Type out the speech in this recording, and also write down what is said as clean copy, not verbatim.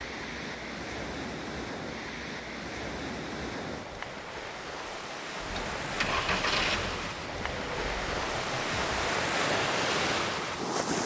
(no speech)